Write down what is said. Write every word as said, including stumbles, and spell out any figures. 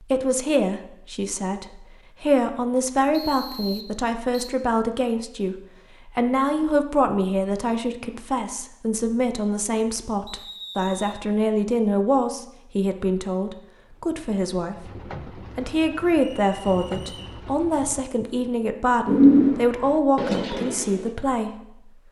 "It was here," she said, "here on this very balcony that I first rebelled against you, and now you have brought me here that I should confess and submit on the same spot." That is after an early dinner was, he had been told, good for his wife, and he agreed therefore that, on their second evening at Baden, they would all walk up and see the play.